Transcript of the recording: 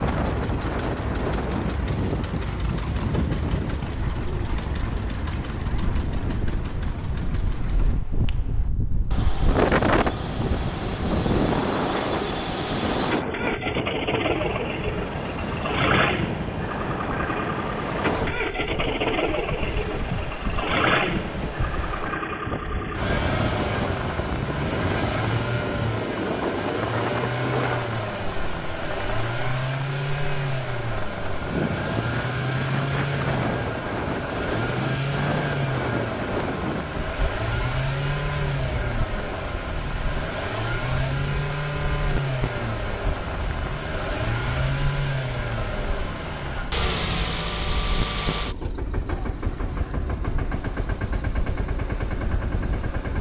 (no speech)